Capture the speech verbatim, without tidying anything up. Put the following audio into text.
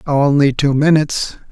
I'll need two minutes.